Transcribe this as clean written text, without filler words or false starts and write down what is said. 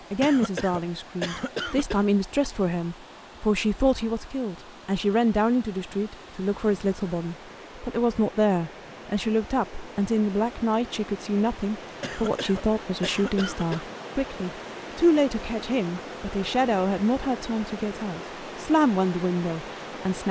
Again Mrs. Darling screamed, this time in distress for him, for she thought he was killed, and she ran down into the street to look for his little body. But it was not there, and she looked up, and in the black night she could see nothing but what she thought was a shooting star. Quickly, too late to catch him, but his shadow had not had time to get out, slammed went the window, and snapped